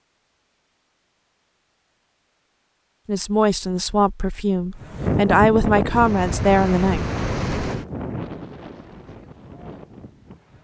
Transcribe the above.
It's moist in the swamp perfume, and I with my comrades there in the night.